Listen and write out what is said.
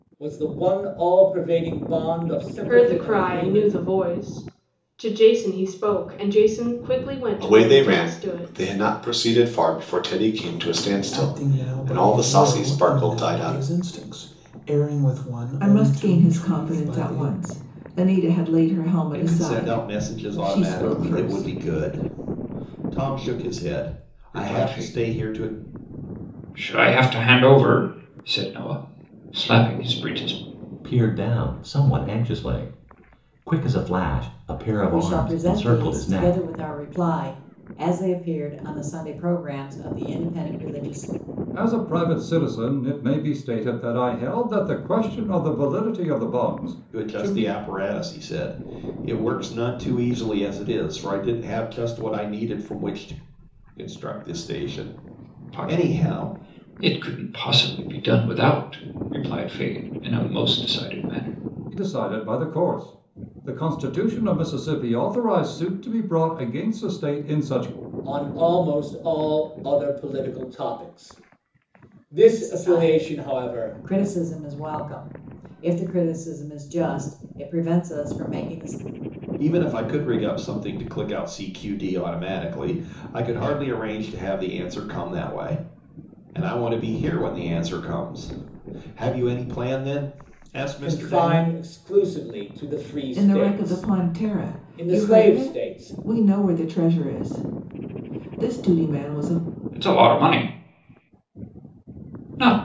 was the one all-pervading bond of sympathy. Heard the cry and knew the voice. To Jason he spoke, and Jason quickly went to where they ran. Stood. They had not proceeded far before Teddy came to a standstill, and all the saucy sparkle died out. I must gain his confidence at once. Anita had laid her helmet aside. Send out messages automatically. It would be good. Tom shook his head. I have to stay here to... Should I have to hand over? Said Noah, slapping his breeches. Peered down, somewhat anxiously. Quick as a flash, a pair of arms encircled his neck. Together with our reply, as they appeared on the Sunday programs of the Independent Religious League. As a private citizen, it may be stated that I held that the question of the validity of the bonds... You adjust the apparatus, he said. It works none too easily as it is, for I didn't have just what I needed from which to construct this station. Anyhow... It couldn't possibly be done without, replied Fagan in a most decided manner. Decided by the courts. The Constitution of Mississippi authorized suit to be brought against the state in such... On almost all other political topics. This affiliation, however... Criticism is welcome. If the criticism is just, it prevents us from making this... Even if I could rig up something to click out CQD automatically, I could hardly arrange to have the answer come that way. And I want to be here when the answer comes. Have you any plan then? Asked Mr. Confined exclusively to the free states. In the wreck of the Planterra. In the slave states. We know where the treasure is. This duty man was a... It's a lot of money.